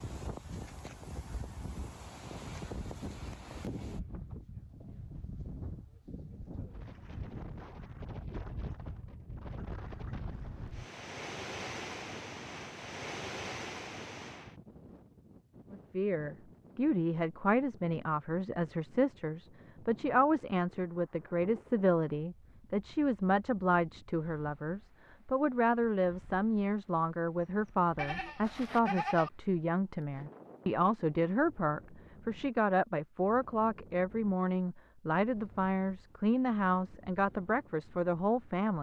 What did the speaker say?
Fear. Beauty had quite as many offers as her sisters, but she always answered with the greatest civility that she was much obliged to her lovers, but would rather live some years longer with her father, as she thought herself too young to marry. She also did her part, for she got up by 4 o'clock every morning, lighted the fires, cleaned the house, and got the breakfast for the whole family.